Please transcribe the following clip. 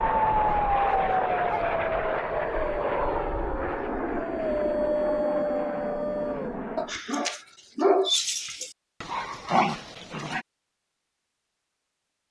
(no speech)